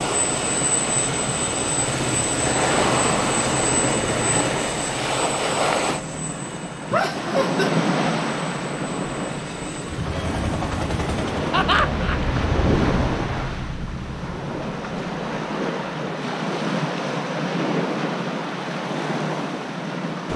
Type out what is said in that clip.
(no speech)